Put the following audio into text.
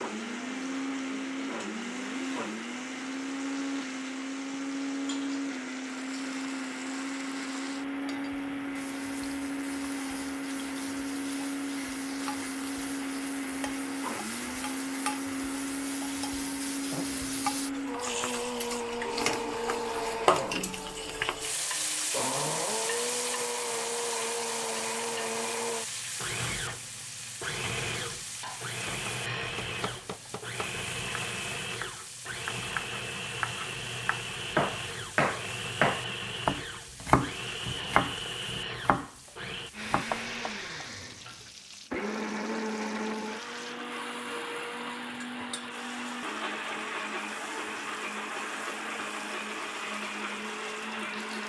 (no speech)